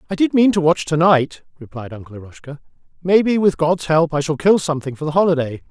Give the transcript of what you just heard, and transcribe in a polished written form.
"I did mean to watch tonight," replied Uncle Eroshka. "Maybe, with God's help, I shall kill something for the holiday."